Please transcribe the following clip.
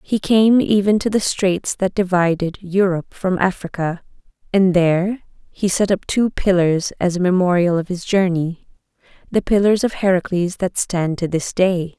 He came even to the straits that divided Europe from Africa, and there he set up 2 pillars as a memorial of his journey, the Pillars of Heracles that stand to this day.